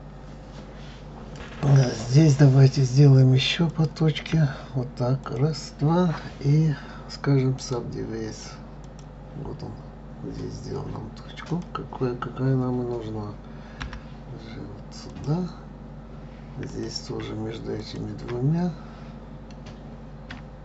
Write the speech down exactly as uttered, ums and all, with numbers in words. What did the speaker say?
Да, здесь давайте сделаем еще по точке. Вот так. Раз, два. И скажем subdivide. Вот он. Здесь сделал нам точку. Какая, какая нам и нужна. Вот сюда. Здесь тоже между этими двумя.